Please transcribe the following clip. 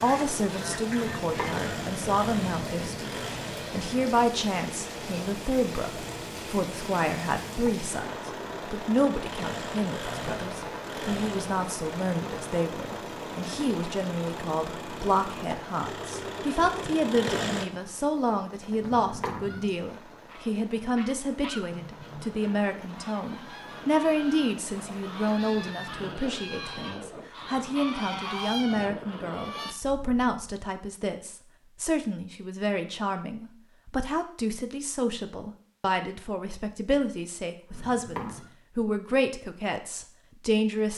All the servants stood in the courtyard and saw them now thirsty. And here by chance came the third brother, for the squire had 3 sons, but nobody counted him with his brothers, for he was not so learned as they were, and he was generally called Blockhead Hans. He felt that he had lived at Geneva so long that he had lost a good deal. He had become dishabituated to the American tone. Never indeed, since he had grown old enough to appreciate things, had he encountered a young American girl of so pronounced a type as this. Certainly she was very charming, but how deucedly sociable, provided for respectability's sake with husbands, who were great coquettes, dangerous